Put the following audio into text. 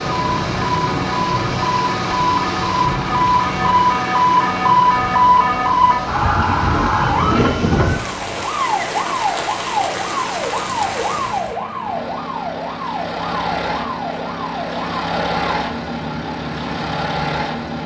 (no speech)